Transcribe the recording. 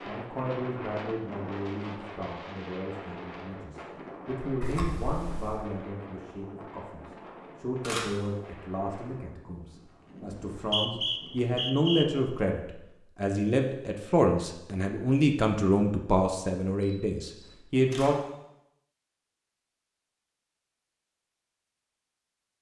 Coinbase branded Mobility stock materialized capabilities. It will remain one variant in the shape of coffins, showed that they were at last in the catacombs. As to Franz, he had no letter of credit, as he lived at Florence and had only come to Rome to pass 7 or 8 days. He had brought